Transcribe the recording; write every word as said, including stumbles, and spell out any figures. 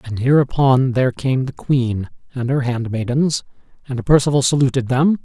And hereupon there came the queen and her handmaidens, and Percival saluted them,